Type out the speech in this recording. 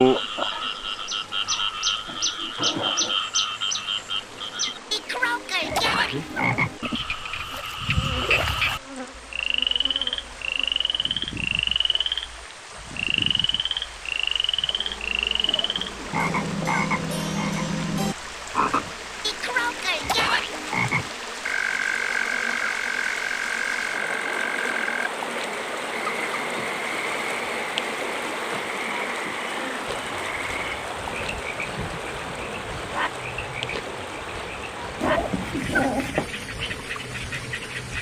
(no speech)